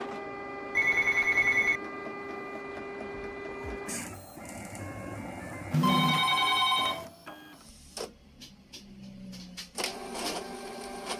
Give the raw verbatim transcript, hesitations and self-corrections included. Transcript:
(no speech)